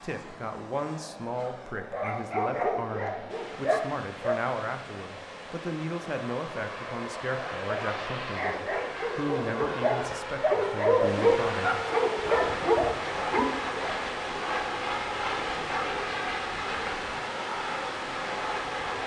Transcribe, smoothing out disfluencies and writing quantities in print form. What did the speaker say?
Tip got one small prick on his left arm, which smarted for an hour afterward, but the needles had no effect upon the Scarecrow or Jack Pumpkinhead, who never even suspected they were being prodded.